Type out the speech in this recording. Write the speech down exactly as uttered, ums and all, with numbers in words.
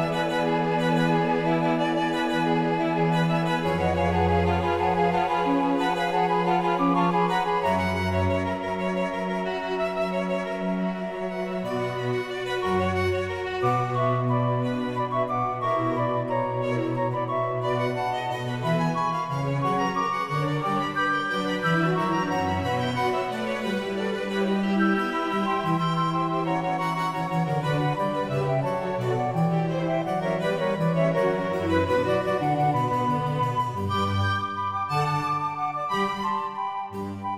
(no speech)